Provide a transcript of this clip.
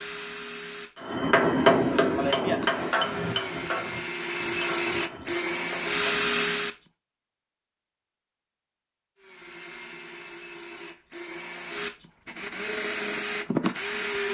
Valeria.